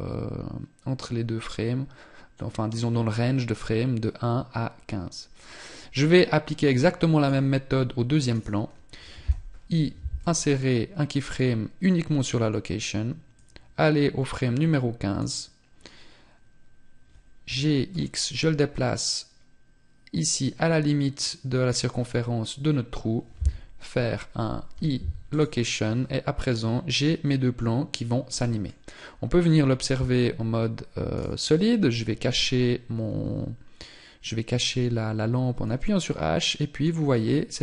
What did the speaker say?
les deux frames, enfin disons dans le range de frames de 1 à 15. Je vais appliquer exactement la même méthode au deuxième plan, insérer un keyframe uniquement sur la location, aller au frame numéro 15, GX, je le déplace ici à la limite de la circonférence de notre trou, faire un location et à présent j'ai mes deux plans qui vont s'animer. On peut venir l'observer en mode solide. Je vais cacher la lampe en appuyant sur H et puis vous voyez